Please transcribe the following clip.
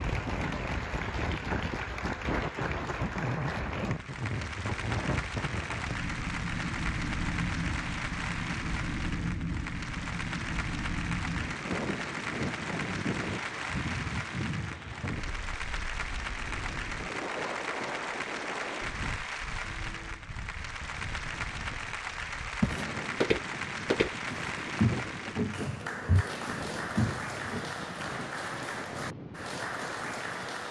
(no speech)